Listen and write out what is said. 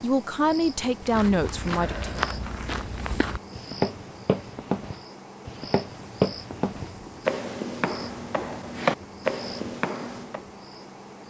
You will kindly take down notes from my dictation.